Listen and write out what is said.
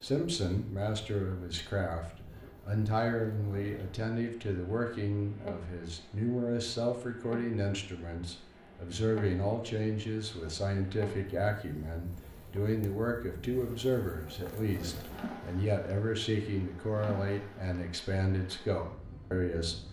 Simpson, master of his craft, untiringly attentive to the working of his numerous self-recording instruments, observing all changes with scientific acumen, doing the work of 2 observers at least, and yet ever seeking to correlate and expand its scope. Various